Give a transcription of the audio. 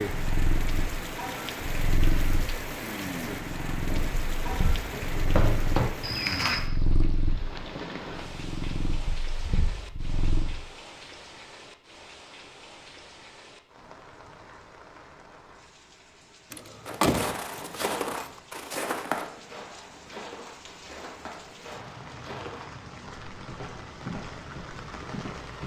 (no speech)